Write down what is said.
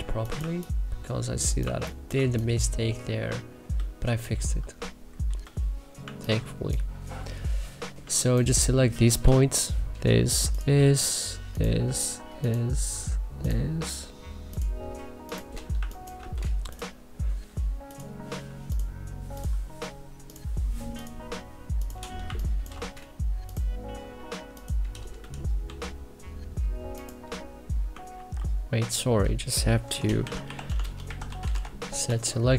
properly, because I see that I did a mistake there, but I fixed it, thankfully. So just select these points, this, wait, sorry, just have to set select